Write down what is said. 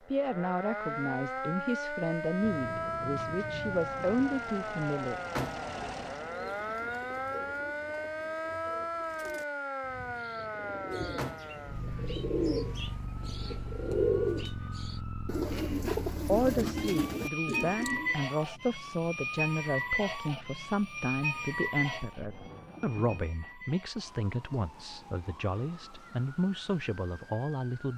Pierre now recognized in his friend a need with which he was only too familiar. All the sleep drew back, and Rostov saw the general talking for some time to the Emperor. Robin makes us think at once of the jolliest and most sociable of all our little